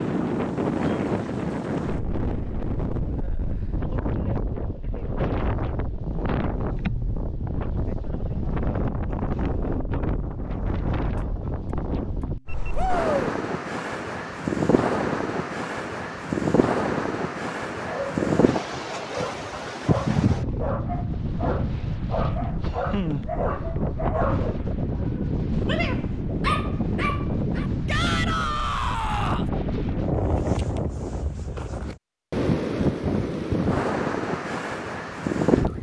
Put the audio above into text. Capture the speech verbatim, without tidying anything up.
(no speech)